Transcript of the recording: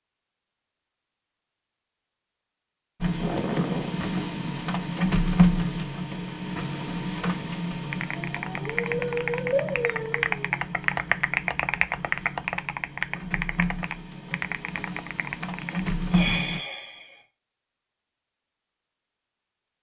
(no speech)